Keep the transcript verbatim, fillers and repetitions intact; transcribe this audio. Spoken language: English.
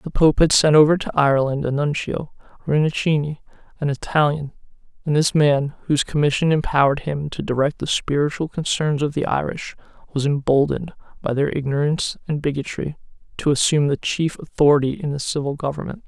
The Pope had sent over to Ireland a nuncio, Rinuccini, an Italian, and this man, whose commission empowered him to direct the spiritual concerns of the Irish, was emboldened by their ignorance and bigotry to assume the chief authority in the civil government.